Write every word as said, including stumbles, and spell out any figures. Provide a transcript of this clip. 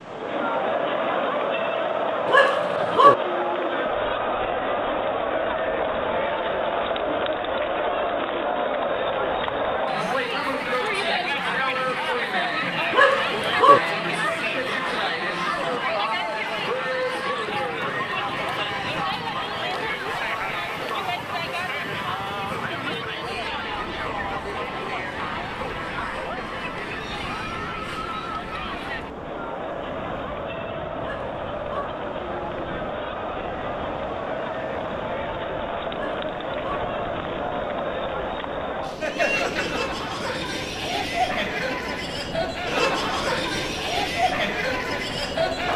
(no speech)